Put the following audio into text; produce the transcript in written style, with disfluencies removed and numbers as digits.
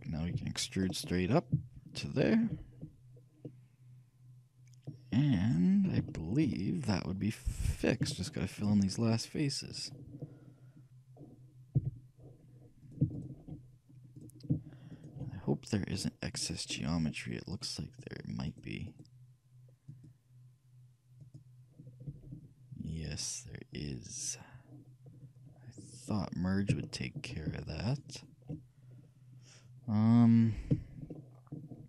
Now we can extrude straight up to there. And I believe that would be fixed. Just gotta fill in these last faces. I hope there isn't excess geometry. It looks like there might be. Yes, there is. I thought merge would take care of that.